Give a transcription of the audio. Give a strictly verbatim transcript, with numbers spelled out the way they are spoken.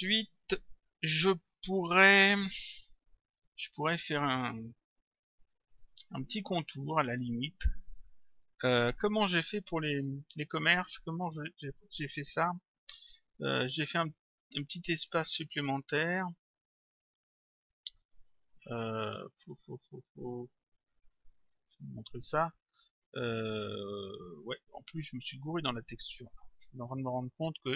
Ensuite, je pourrais, je pourrais faire un, un petit contour à la limite. Euh, comment j'ai fait pour les, les commerces? Comment j'ai fait ça? euh, J'ai fait un, un petit espace supplémentaire. Euh, faut, faut, faut, faut. Je vais vous montrer ça. Euh, ouais, en plus je me suis gouré dans la texture. Je suis en train de me rendre compte que